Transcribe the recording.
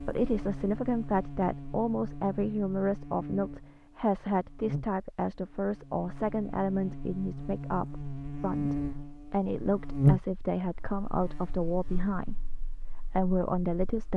but it is a significant fact that almost every humorist of note has had this type as the first or second element in his make-up front, and it looked as if they had come out of the wall behind, and were on their little stage.